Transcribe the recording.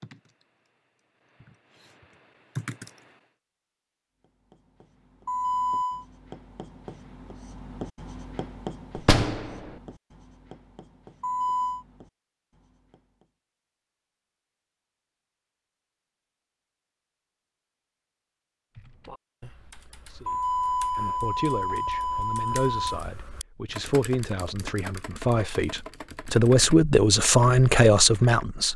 And the Portillo Ridge on the Mendoza side, which is 14,305 feet. To the westward there was a fine chaos of mountains,